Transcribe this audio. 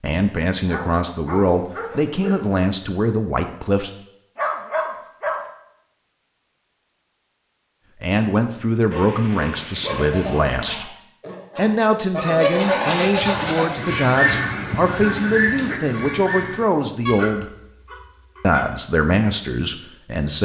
and passing across the world, they came at last to where the white cliffs, and went through their broken ranks to Slid at last. And now Tintaggon and ancient lords the gods are facing the new thing which overthrows the old gods, their masters, and